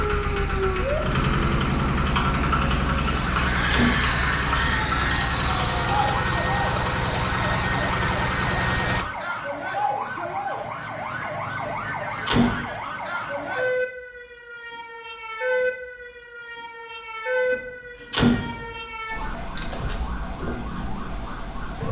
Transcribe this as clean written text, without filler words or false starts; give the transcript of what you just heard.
(no speech)